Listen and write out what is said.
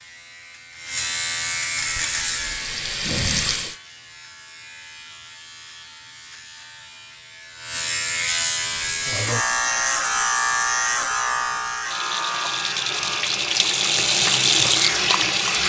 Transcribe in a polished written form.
(no speech)